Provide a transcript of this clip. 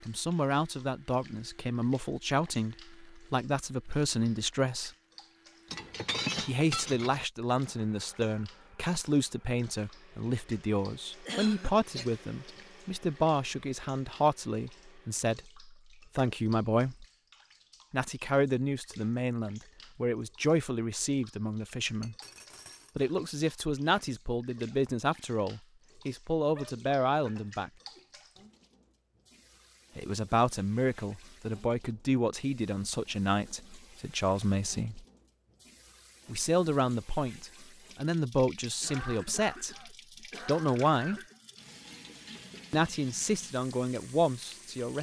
From somewhere out of that darkness came a muffled shouting, like that of a person in distress. He hastily lashed the lantern in the stern, cast loose the painter, and lifted the oars. When he parted with them, Mr. Barr shook his hand heartily and said, "Thank you, my boy." Natty carried the news to the mainland, where it was joyfully received among the fishermen. But it looks as if 'twas Natty's pull did the business after all. He's pulled over to Bear Island and back. "It was about a miracle that a boy could do what he did on such a night," said Charles Macy. "We sailed around the point, and then the boat just simply upset. Don't know why. Natty insisted on going at once to your